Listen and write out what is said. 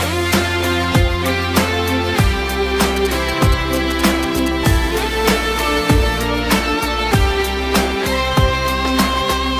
(no speech)